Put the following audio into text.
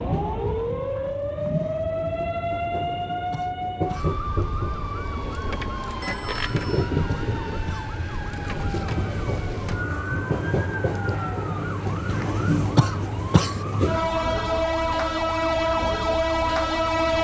(no speech)